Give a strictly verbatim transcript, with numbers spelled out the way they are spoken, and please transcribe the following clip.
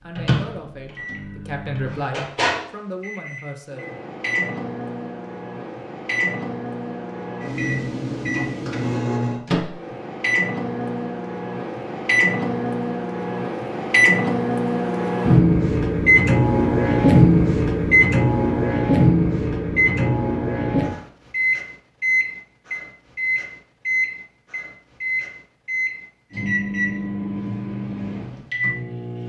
"I never heard of it," the captain replied, "from the woman herself."